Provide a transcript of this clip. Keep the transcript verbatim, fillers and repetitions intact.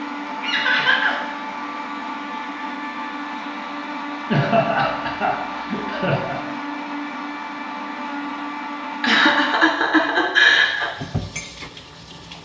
(no speech)